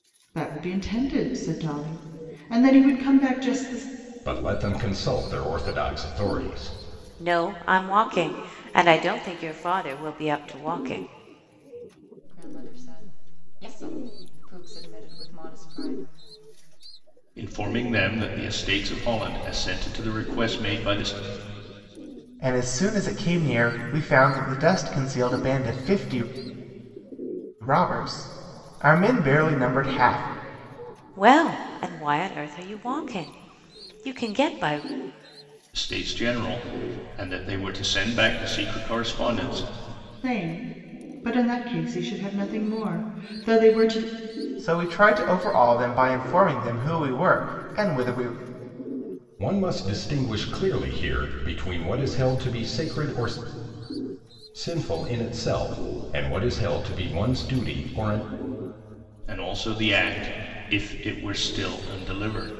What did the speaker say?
"That would be intended," said Dolly. "And then he would come back just the same." "But let them consult their orthodox authorities." "No, I'm walking, and I don't think your father will be up to walking," Grandmother said. "Yes, Fuchs admitted with modest pride. "Informing them that the Estates of Holland assented to the request made by the..." "And as soon as it came near, we found that the dust concealed a band of 50 robbers. Our men barely numbered half." "Well, and why on earth are you walking? You can get by..." "States General, and that they were to send back the secret correspondence." "Plain. But in that case he should have nothing more, though they were to..." "So we tried to overawe them by informing them who we were, and whither we..." "One must distinguish clearly here between what is held to be sacred or sinful in itself, and what is held to be one's duty or an..." "And also the act, if it were still undelivered."